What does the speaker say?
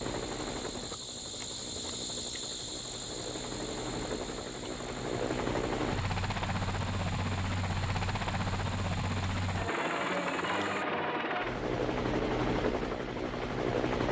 (no speech)